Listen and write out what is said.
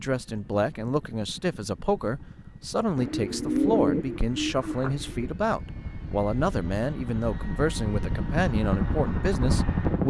dressed in black and looking as stiff as a poker, suddenly takes the floor and begins shuffling his feet about, while another man, even though conversing with a companion on important business,